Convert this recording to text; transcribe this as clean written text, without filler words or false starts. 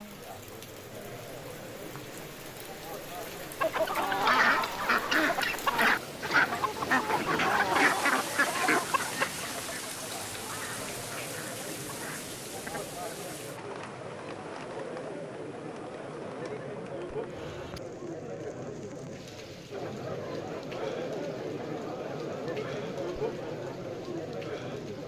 (no speech)